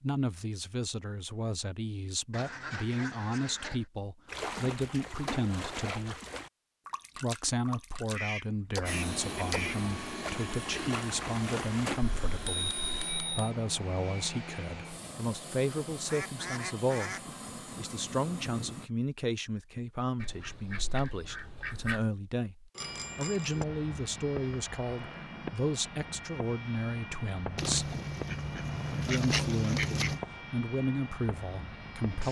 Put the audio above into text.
None of these visitors was at ease, but being honest people, they didn't pretend to be. Roxana poured out endearments upon him, to which he responded uncomfortably, but as well as he could. The most favourable circumstance of all is the strong chance of communication with Cape Armitage being established at an early day. Originally, the story was called Those Extraordinary Twins. The influential and winning approval compelled